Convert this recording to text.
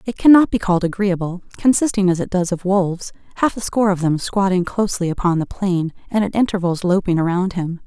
It cannot be called agreeable, consisting as it does of wolves, half a score of them squatting closely upon the plain, and at intervals loping around him.